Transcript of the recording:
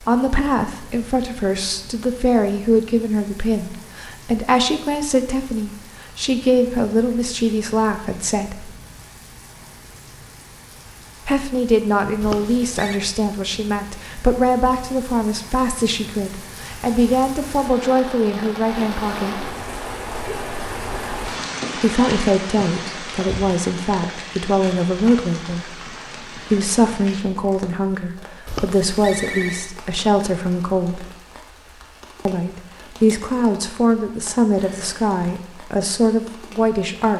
On the path in front of her stood the fairy who had given her the pin, and as she glanced at Tephany, she gave a little mischievous laugh and said. Tephany did not in the least understand what she meant, but ran back to the farm as fast as she could, and began to fumble joyfully in her right-hand pocket. He thought without doubt that it was, in fact, the dwelling of a road worker. He was suffering from cold and hunger, but this was, at least, a shelter from the cold. These clouds formed at the summit of the sky a sort of whitish arc,